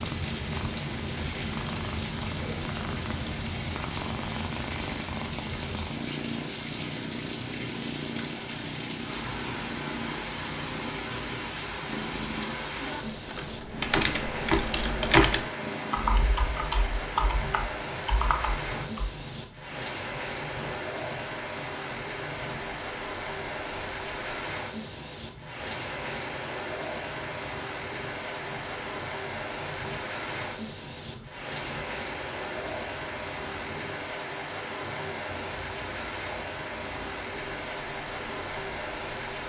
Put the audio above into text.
(no speech)